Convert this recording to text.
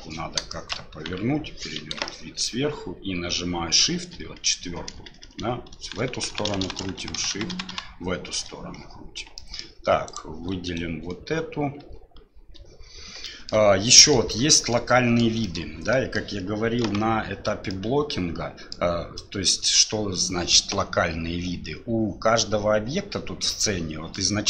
надо как-то повернуть, перевернуть вид сверху и нажимаю Shift и вот четверку. Да? В эту сторону крутим, Shift, в эту сторону крутим. Так, выделим вот эту. Еще вот есть локальные виды, да, и как я говорил на этапе блокинга, то есть что значит локальные виды? У каждого объекта тут в сцене вот изначально